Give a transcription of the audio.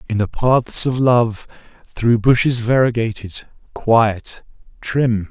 in the paths of love, through bushes variegated, quiet, trim,